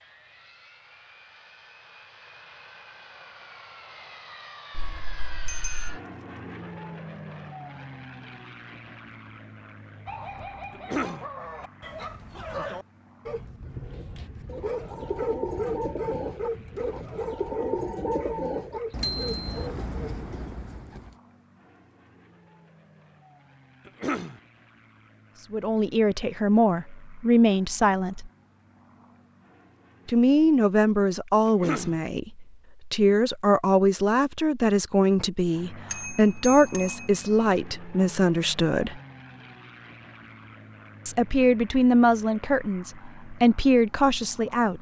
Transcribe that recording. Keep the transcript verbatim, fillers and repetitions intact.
Would only irritate her more, remained silent. To me, November is always May. Tears are always laughter that is going to be, and darkness is light misunderstood. Appeared between the muslin curtains and peered cautiously out.